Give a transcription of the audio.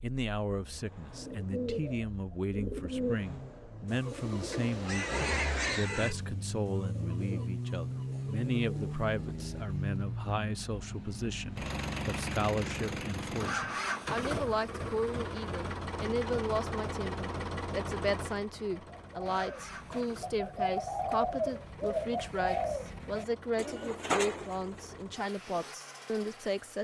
In the hour of sickness and the tedium of waiting for spring, men from the same region will best console and relieve each other. Many of the privates are men of high social position, of scholarship and fortune. I never liked quarrel either, and never lost my temper. That's a bad sign too. A light, cool staircase, carpeted with rich rugs, was decorated with rare plants in china pots. And it takes